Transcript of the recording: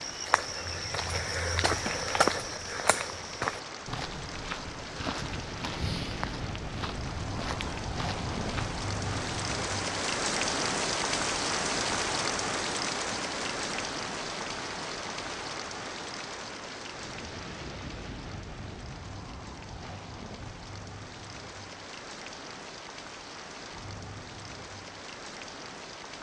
(no speech)